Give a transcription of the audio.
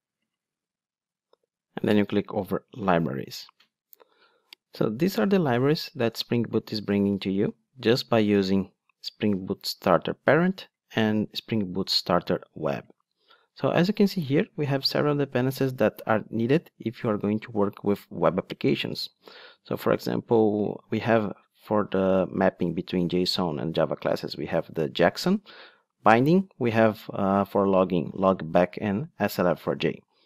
And then you click over libraries. So these are the libraries that Spring Boot is bringing to you just by using Spring Boot Starter Parent and Spring Boot Starter Web. So as you can see here, we have several dependencies that are needed if you are going to work with web applications. So for example, we have for the mapping between JSON and Java classes, we have the Jackson binding. We have for logging, logback and SLF4j.